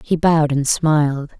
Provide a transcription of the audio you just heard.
He bowed and smiled.